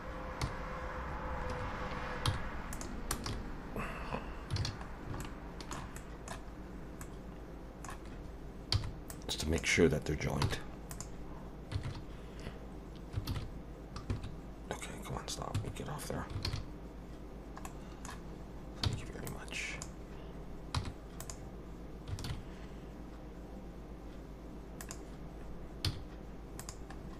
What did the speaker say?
Just to make sure that they're joined. Okay, come on, stop. Get off there. Thank you very much.